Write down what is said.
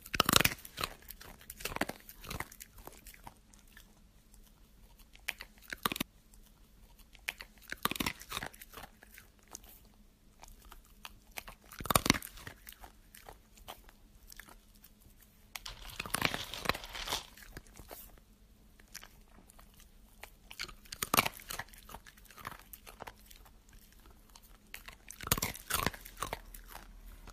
(no speech)